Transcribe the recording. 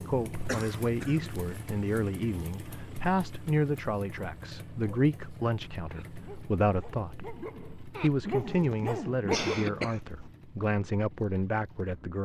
Colt, on his way eastward in the early evening, passed near the trolley tracks, the Greek lunch counter, without a thought. He was continuing his letter to dear Arthur, glancing upward and backward at the girl.